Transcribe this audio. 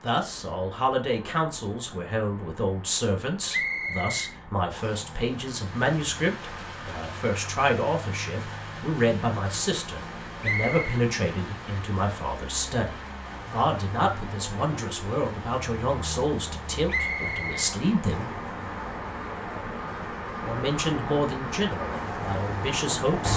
Thus all holiday councils were held with old servants; thus my first pages of manuscript, when I first tried authorship, were read by my sister, and never penetrated into my father's study. God did not put this wondrous world about your young souls to tempt or to mislead them. I mentioned more than generally my ambitious hopes.